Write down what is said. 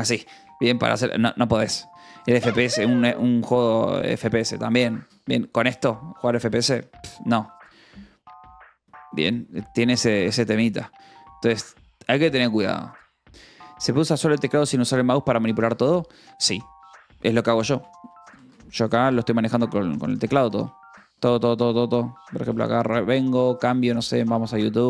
Así. Bien para hacer... No podés. El FPS, un juego FPS también. Bien, con esto, jugar FPS, no. Bien, tiene ese temita. Entonces, hay que tener cuidado. ¿Se puede usar solo el teclado sin usar el mouse para manipular todo? Sí, es lo que hago yo. Yo acá lo estoy manejando con el teclado todo. Todo. Por ejemplo, acá vengo, cambio, no sé, vamos a YouTube.